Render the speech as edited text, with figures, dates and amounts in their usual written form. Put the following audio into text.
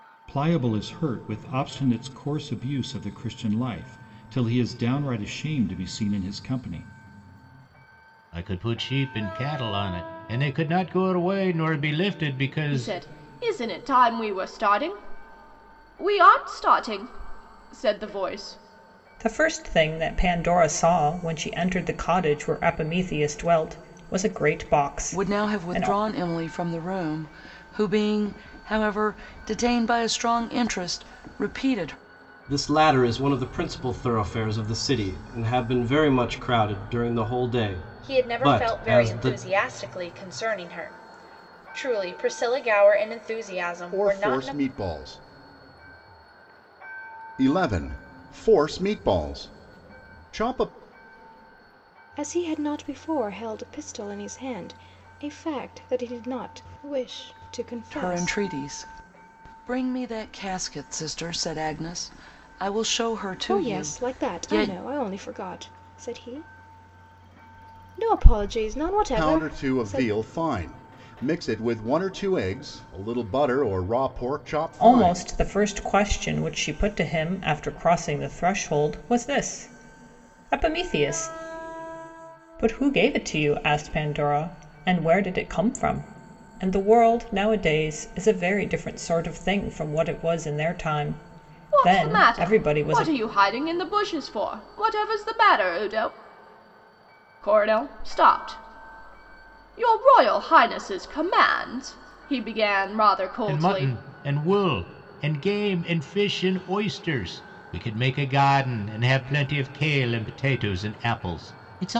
Pliable is hurt with Obstinate's coarse abuse of the Christian life, till he is downright ashamed to be seen in his company. I could put sheep and cattle on it, and they could not go away nor be lifted because... He said, "Isn't it time we were starting?" "We aren't starting," said the voice. The first thing that Pandora saw when she entered the cottage where Epimetheus dwelt was a great box. Would now have withdrawn Emily from the room, who being, however, detained by a strong interest, repeated, "This latter is one of the principal thoroughfares of the city, and have been very much crowded during the whole day." He had never felt very enthusiastically concerning her. Truly, Priscilla Gower and enthusiasm were not... Force meatballs. 11. Force meatballs. Chop up... As he had not before held a pistol in his hand, a fact that he did not wish to confess. Her entreaties. "Bring me that casket, sister," said Agnes. "I will show her to you." "Oh yes, like that. I know, I only forgot," said he. "No apologies, none whatever." Pound or two of veal fine. Mix it with 1 or 2 eggs, a little butter or raw pork chopped fine. Almost the first question which she put to him after crossing the threshold was this: "Epimetheus." "But who gave it to you?" asked Pandora, "and where did it come from?" And the world nowadays is a very different sort of thing from what it was in their time. What's the matter? Everybody was... What are you hiding in the bushes for? Whatever's the matter, Udo? Coronel stopped. "Your Royal Highness's commands," he began rather coldly. "And mutton, and wool, and game, and fish, and oysters. We could make a garden, and have plenty of kale, and potatoes, and apples. It's